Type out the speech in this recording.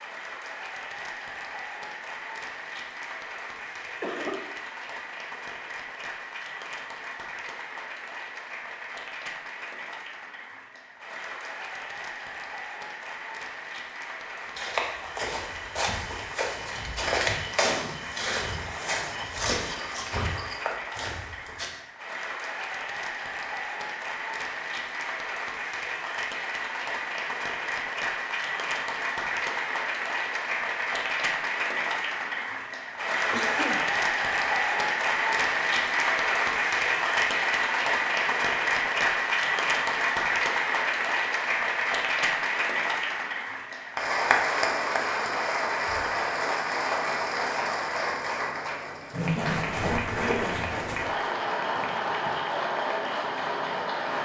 (no speech)